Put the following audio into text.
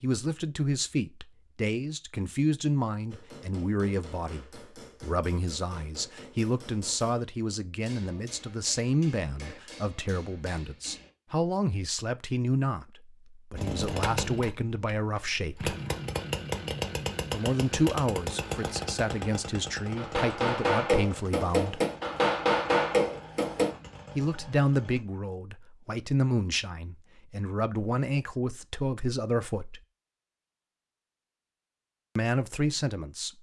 he was lifted to his feet, dazed, confused in mind, and weary of body. Rubbing his eyes, he looked and saw that he was again in the midst of the same band of terrible bandits. How long he slept he knew not, but he was at last awakened by a rough shake. For more than 2 hours Fritz sat against his tree, tightly but not painfully bound. He looked down the big road, white in the moonshine, and rubbed one ankle with the toe of his other foot. A man of 3 sentiments,